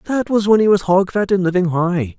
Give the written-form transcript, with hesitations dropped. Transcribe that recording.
That was when he was hog-fat and living high.